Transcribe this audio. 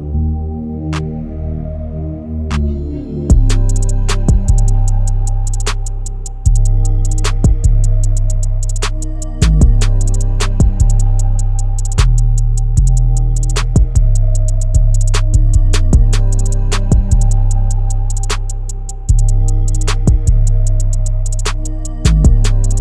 (no speech)